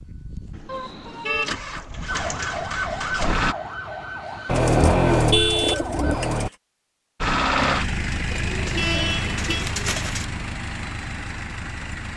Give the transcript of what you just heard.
(no speech)